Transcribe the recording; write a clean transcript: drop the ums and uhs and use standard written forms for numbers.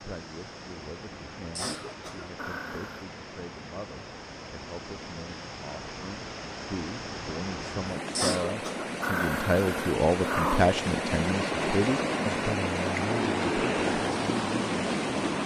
trazer de hoje pequeno que você feito de trade mother to help us make offering food for women so much sorrow and be entitled to all the compassionate tenderness and pity.